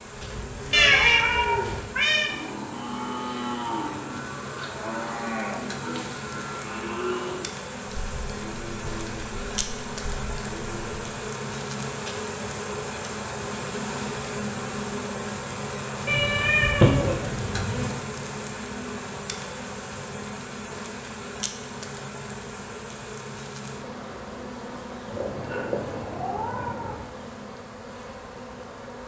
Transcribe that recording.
(no speech)